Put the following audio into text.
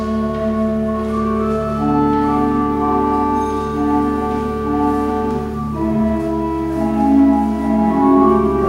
(no speech)